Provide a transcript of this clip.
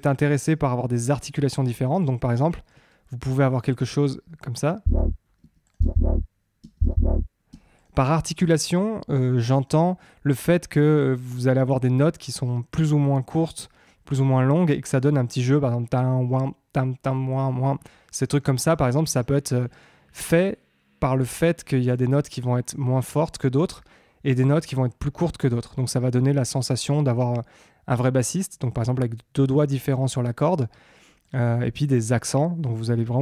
intéressé par avoir des articulations différentes. Donc par exemple, vous pouvez avoir quelque chose comme ça. Par articulation, j'entends le fait que vous allez avoir des notes qui sont plus ou moins courtes, plus ou moins longues, et que ça donne un petit jeu, par exemple, ces trucs comme ça, par exemple, ça peut être fait par le fait qu'il y a des notes qui vont être moins fortes que d'autres, et des notes qui vont être plus courtes que d'autres. Donc ça va donner la sensation d'avoir un vrai bassiste, donc par exemple avec 2 doigts différents sur la corde, et puis des accents, donc vous allez vraiment